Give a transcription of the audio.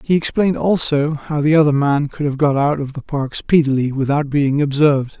He explained also how the other man could have got out of the park speedily without being observed.